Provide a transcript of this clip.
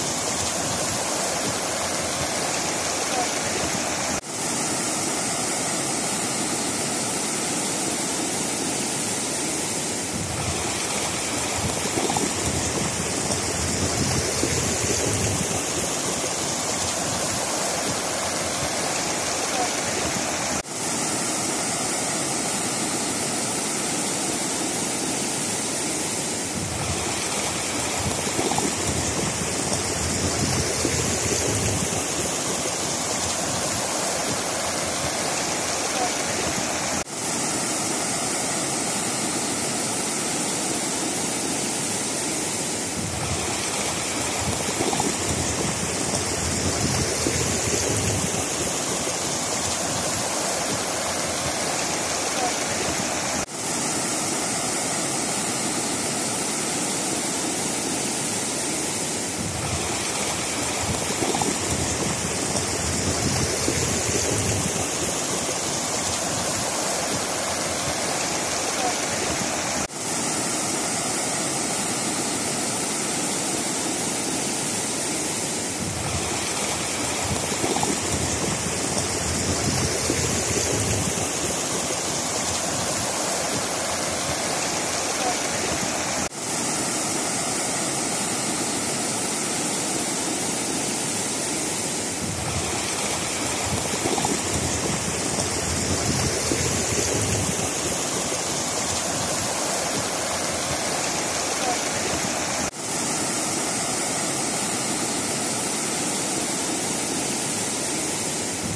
(no speech)